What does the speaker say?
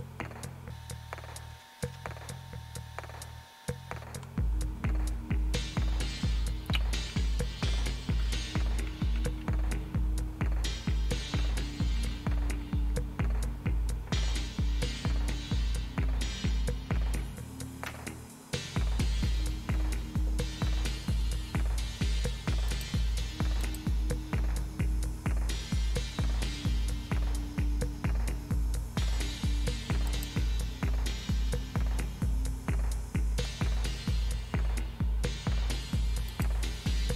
(no speech)